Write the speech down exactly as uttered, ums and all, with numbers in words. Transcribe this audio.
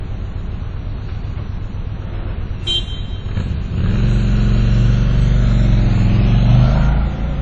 (no speech)